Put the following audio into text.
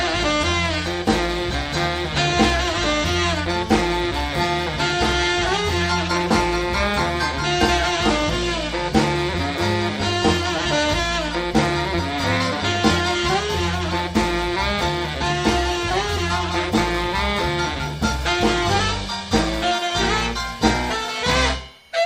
(no speech)